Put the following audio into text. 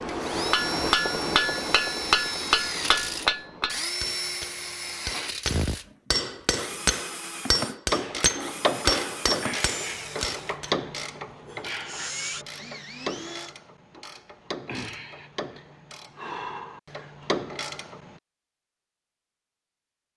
(no speech)